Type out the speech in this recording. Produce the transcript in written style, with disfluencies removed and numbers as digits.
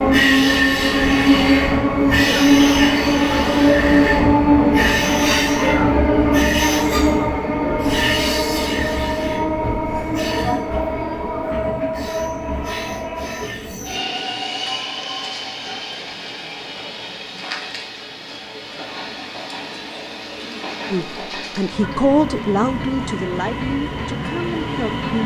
And he called loudly to the lightning to come and help him.